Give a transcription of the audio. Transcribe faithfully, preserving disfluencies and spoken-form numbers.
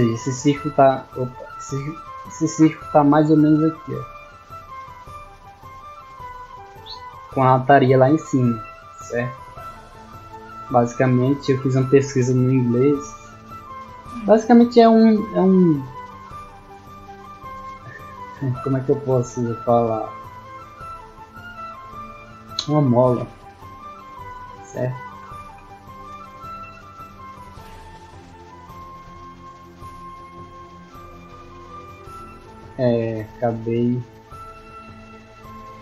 Esse círculo tá... Opa, esse, esse círculo tá mais ou menos aqui, ó. Com a altaria lá em cima, certo? Basicamente eu fiz uma pesquisa no inglês. Basicamente é um... É um... Como é que eu posso falar? Uma mola, certo? É, acabei